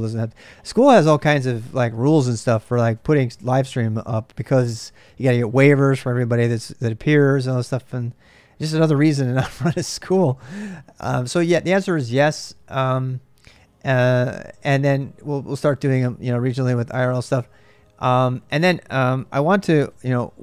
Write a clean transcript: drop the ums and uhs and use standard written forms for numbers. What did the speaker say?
School has all kinds of like rules and stuff for like putting live stream up, because you got to get waivers for everybody that appears and all that stuff, and just another reason to not run a school. So yeah, the answer is yes. And then we'll start doing them, regionally with IRL stuff. And then I want to,